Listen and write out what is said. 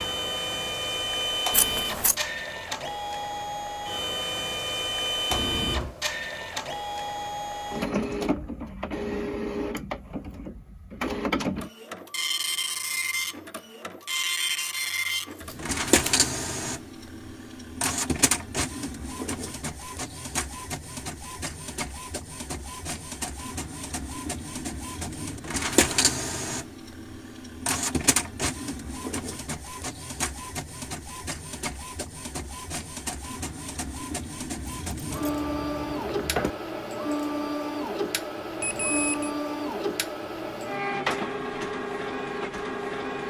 (no speech)